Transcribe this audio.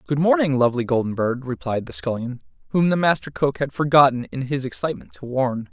"Good morning, lovely golden bird," replied the scullion, whom the master cook had forgotten in his excitement to warn.